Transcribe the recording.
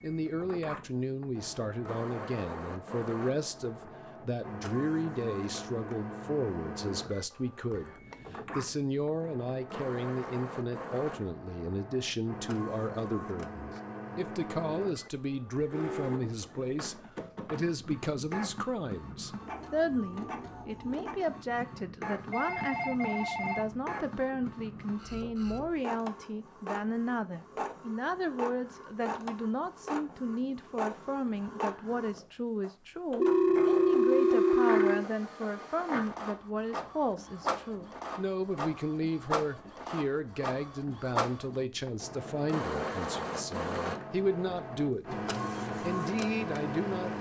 In the early afternoon we started on again, and for the rest of that dreary day struggled forwards as best we could, the Signor and I carrying the Infinite alternately in addition to our other burdens. If Tikal is to be driven from his place, it is because of his crimes. Thirdly, it may be objected that one affirmation does not apparently contain more reality than another. In other words, that we do not seem to need for affirming that what is true any greater power than for affirming that what is false is true. No, but we can leave her here gagged and bound till they chance to find her, answered the Signor. He would not do it. Indeed, I do not